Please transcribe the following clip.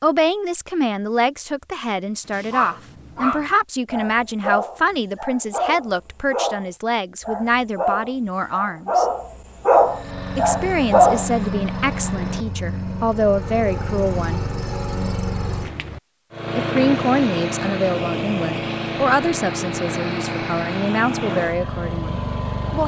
Obeying this command, the legs took the head and started off. And perhaps you can imagine how funny the prince's head looked perched on his legs with neither body nor arms. Experience is said to be an excellent teacher, although a very cruel one. If green corn leaves, unavailable in England, or other substances are used for coloring, the amounts will vary accordingly.